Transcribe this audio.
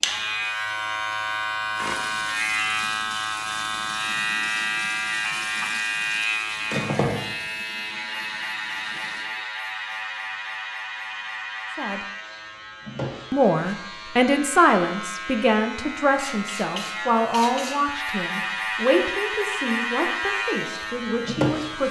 Said more, and in silence began to dress himself, while all watched him, waiting to see what the haste with which he was put